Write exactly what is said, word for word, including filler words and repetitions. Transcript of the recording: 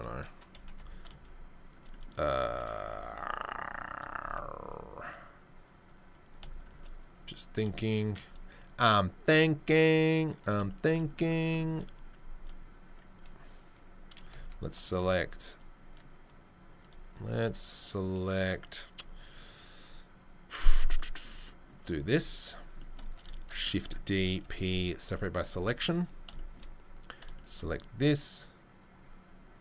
don't know. Uh, just thinking. I'm thinking. I'm thinking. Let's select. Let's select. Do this. Shift D, P, separate by selection. Select this.